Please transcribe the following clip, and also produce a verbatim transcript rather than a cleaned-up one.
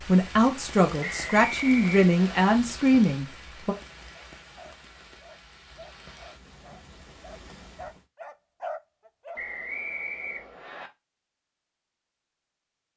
when Alk struggled, scratching, grinning, and screaming.